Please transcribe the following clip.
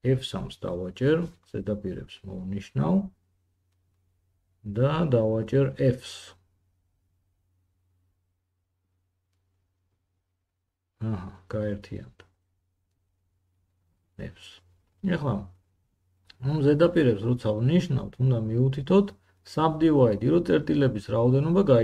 f3-ს დავაჭერ, ზედაპირებს მოვნიშნავ და დავაჭერ f-ს. გაერთიანთ f-ს. ეხლა ზედაპირებს როცა ვნიშნავთ, უნდა მივუთითოთ subdivide, რომ წერტილების რაოდენობა